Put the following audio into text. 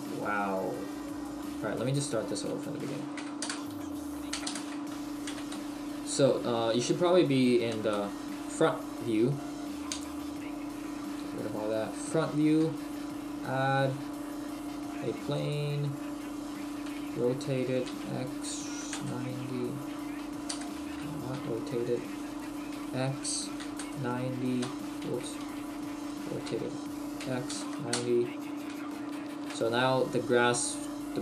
Wow. Alright, let me just start this over from the beginning. So, you should probably be in the front view. Get rid of all that. Front view. Add a plane. Rotate it. X 90. Not rotate it. X 90. Whoops. Rotate it. X 90. So now the grass